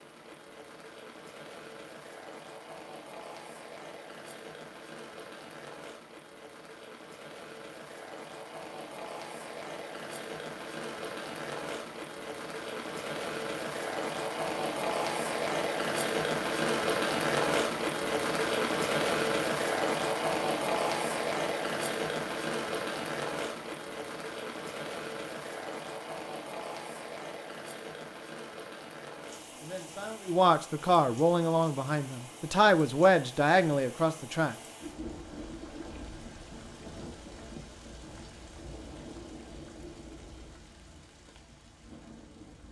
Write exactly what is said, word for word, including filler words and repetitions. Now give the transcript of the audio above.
We watched the car rolling along behind them. The tie was wedged diagonally across the track.